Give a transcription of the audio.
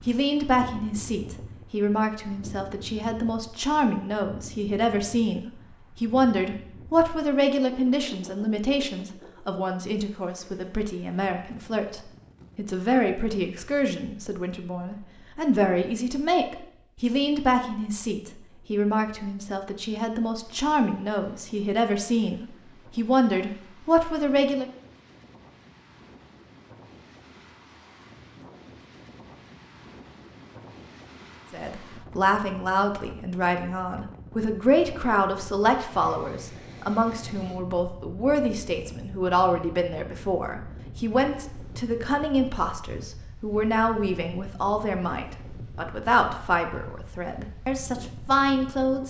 He leaned back in his seat. He remarked to himself that she had the most charming nose he had ever seen. He wondered what were the regular conditions and limitations of one's intercourse with a pretty American flirt. "It's a very pretty excursion," said Winterbourne, "and very easy to make." He leaned back in his seat. He remarked to himself that she had the most charming nose he had ever seen. He wondered what were the regular said, laughing loudly and riding on, with a great crowd of select followers, amongst whom were both the worthy statesmen who had already been there before. He went to the cunning impostors, who were now weaving with all their might, but without fibre or thread. "Such fine clothes!"